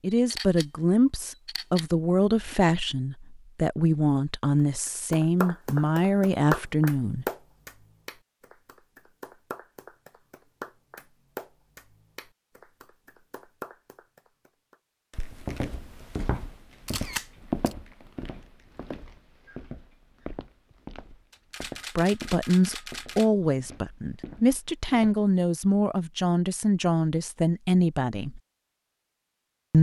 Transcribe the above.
It is but a glimpse of the world of fashion that we want on this same miry afternoon. Bright buttons, always buttoned. Mr. Tangle knows more of jaundice and jaundice than anybody.